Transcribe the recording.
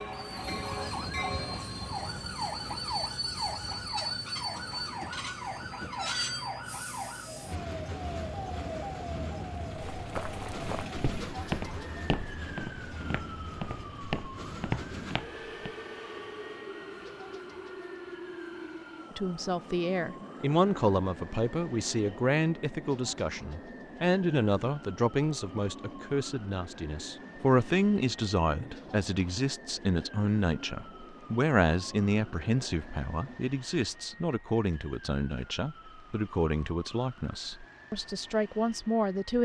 To himself the air. In one column of a paper we see a grand ethical discussion, and in another the droppings of most accursed nastiness. For a thing is desired as it exists in its own nature, whereas in the apprehensive power it exists not according to its own nature, but according to its likeness. To strike once more the two